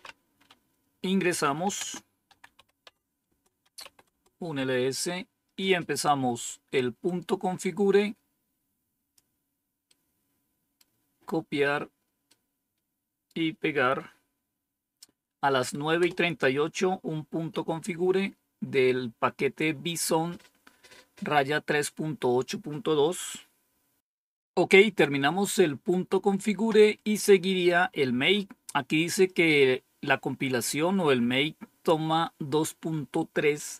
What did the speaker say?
Ingresamos un ls y empezamos el punto configure, copiar y pegar. A las 9:38 un punto configure del paquete Bison raya 3.8.2. Ok, terminamos el punto configure y seguiría el make. Aquí dice que la compilación o el make toma 2.3